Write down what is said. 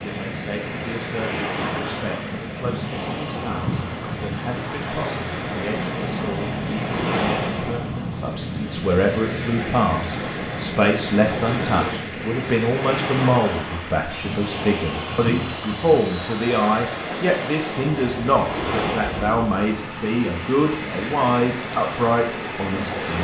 Sake of the assertion of respect and closeness of his heart, that had it been possible for the edge of the sword to be permanent substance wherever it flew past, space left untouched would have been almost a mould of Bathsheba's figure, fully reformed to the eye. Yet this hinders not that thou mayst be a good, a wise, upright, honest